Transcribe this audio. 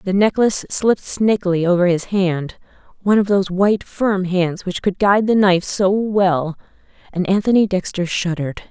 The necklace slipped snakily over his hand, one of those white, firm hands which could guide the knife so well, and Anthony Dexter shuddered.